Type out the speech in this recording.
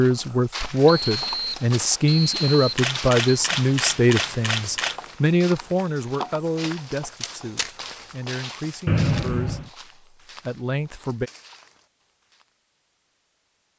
were thwarted and his schemes interrupted by this new state of things. Many of the foreigners were utterly destitute, and their increasing numbers at length forbade